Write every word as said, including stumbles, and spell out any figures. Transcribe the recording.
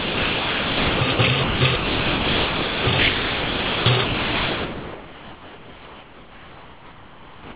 (no speech)